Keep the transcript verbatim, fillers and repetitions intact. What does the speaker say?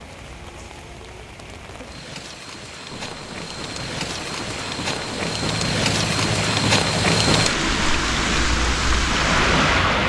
(no speech)